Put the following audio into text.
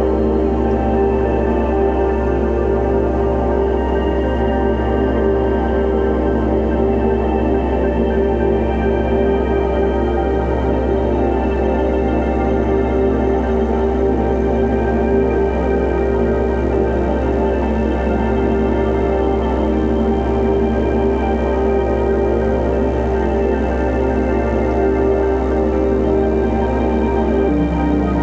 (no speech)